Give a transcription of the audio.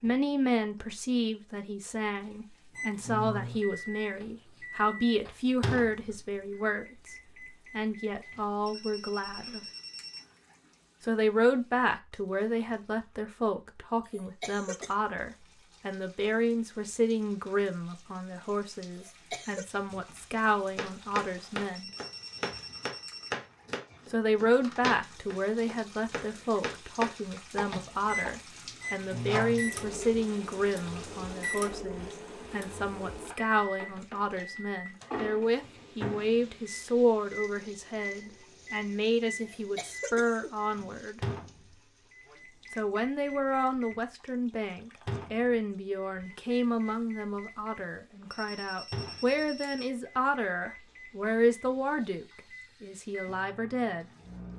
Many men perceived that he sang, and saw that he was merry, howbeit few heard his very words, and yet all were glad of it. So they rode back to where they had left their folk talking with them of Otter, and the barons were sitting grim upon their horses, and somewhat scowling on Otter's men. So they rode back to where they had left their folk talking with them of Otter, and the barons were sitting grim upon their horses, and somewhat scowling on Otter's men. Therewith he waved his sword over his head, and made as if he would spur onward. So when they were on the western bank, Arinbjorn came among them of Otter, and cried out, "Where then is Otter? Where is the Warduke? Is he alive or dead?"